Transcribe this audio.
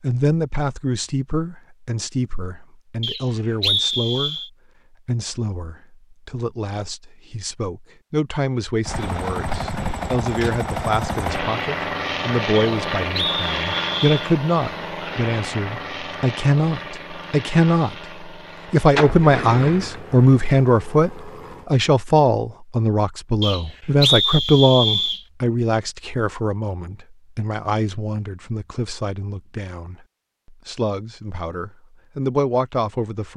And then the path grew steeper and steeper, and Elzevir went slower and slower, till at last he spoke. No time was wasted in words. Elzevir had the flask in his pocket, and the boy was biting the crown. Yet I could not, but answered, I cannot. I cannot. If I open my eyes, or move hand or foot, I shall fall on the rocks below. But as I crept along, I relaxed care for a moment, and my eyes wandered from the cliffside and looked down. Slugs and powder, and the boy walked off over the